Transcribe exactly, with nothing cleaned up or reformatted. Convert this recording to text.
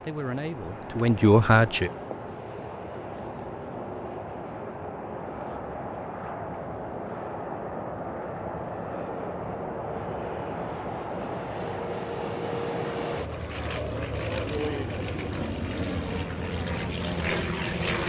They were unable to endure hardship.